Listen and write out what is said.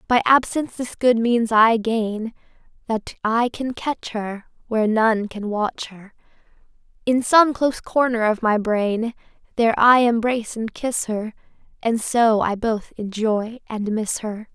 By absence this good means I gain, that I can catch her where none can watch her. In some close corner of my brain, there I embrace and kiss her, and so I both enjoy and miss her.